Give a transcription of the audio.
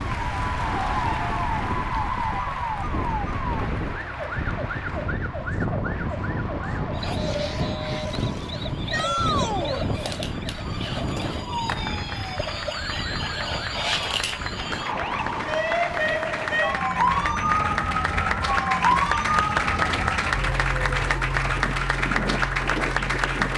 (no speech)